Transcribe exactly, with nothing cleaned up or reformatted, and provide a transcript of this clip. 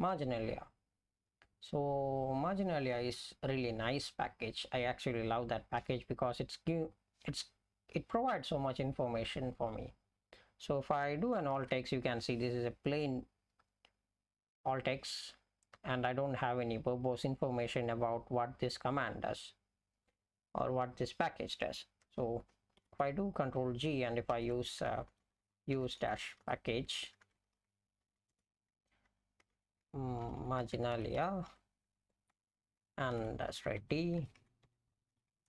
Marginalia. So Marginalia is a really nice package. I actually love that package because it's give it's it provides so much information for me. So if I do an alt text, you can see this is a plain alt text and I don't have any verbose information about what this command does or what this package does. So if I do control G and if I use uh, use dash package um, Marginalia and that's right D,